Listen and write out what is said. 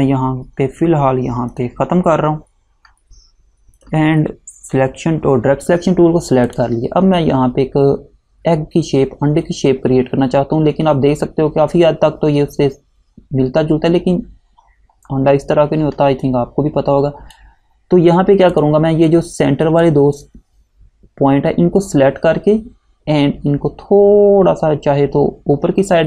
यहाँ पे फ़िलहाल यहाँ पे ख़त्म कर रहा हूँ and selection tool, direct selection tool को सिलेक्ट कर लिया। अब मैं यहाँ पे एक एग की शेप, अंडे की शेप क्रिएट करना चाहता हूँ, लेकिन आप देख सकते हो काफ़ी हद तक तो ये उससे मिलता जुलता है, लेकिन अंडा इस तरह का नहीं होता, आई थिंक आपको भी पता होगा। तो यहाँ पे क्या करूँगा मैं, ये जो सेंटर वाले 2 पॉइंट है इनको सिलेक्ट करके एंड इनको थोड़ा सा चाहे तो ऊपर की साइड